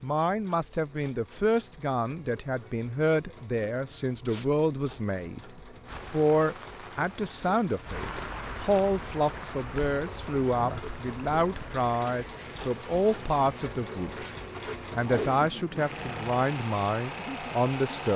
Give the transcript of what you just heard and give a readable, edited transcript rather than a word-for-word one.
Mine must have been the first gun that had been heard there since the world was made, for at the sound of it, whole flocks of birds flew up with loud cries from all parts of the wood, and that I should have to grind mine on the stone.